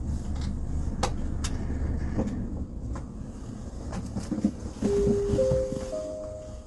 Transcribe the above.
(no speech)